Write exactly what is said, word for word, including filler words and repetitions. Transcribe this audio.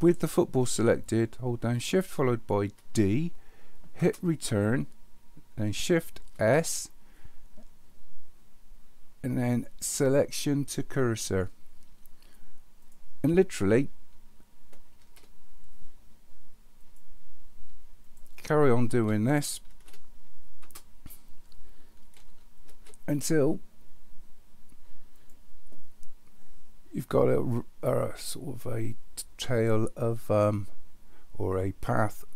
with the football selected, hold down shift followed by D, hit return, then shift S, and then selection to cursor, and literally carry on doing this until you've got a, a sort of a tail of um, or a path